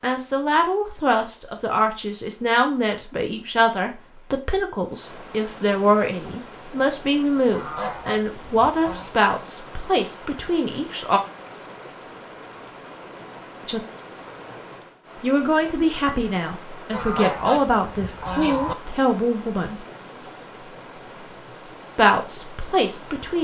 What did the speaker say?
As the lateral thrust of the arches is now met by each other, the pinnacles, if there were any, must be removed, and waterspouts placed between each arch. You are going to be happy now, and forget all about this cruel, terrible woman. Spouts placed between